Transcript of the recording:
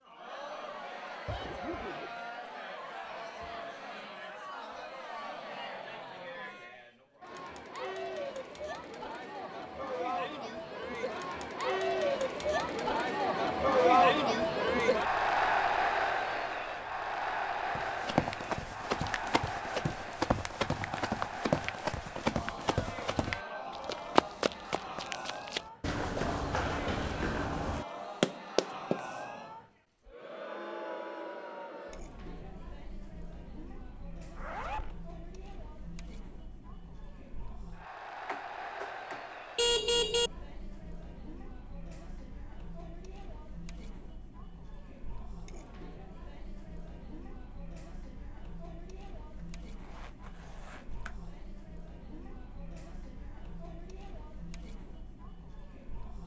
(no speech)